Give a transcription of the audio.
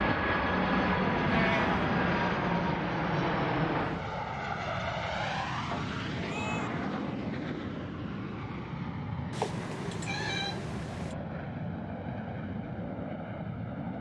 (no speech)